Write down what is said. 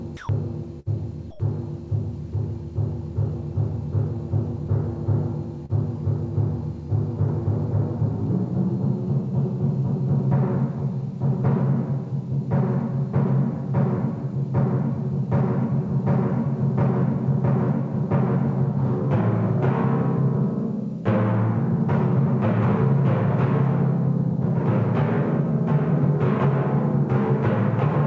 (no speech)